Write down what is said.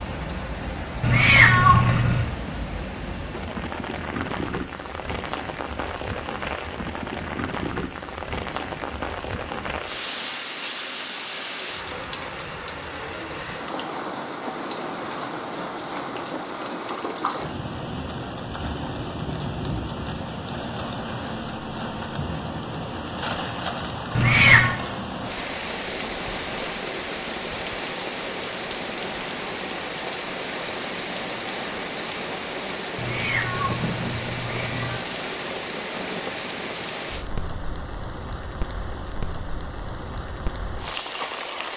(no speech)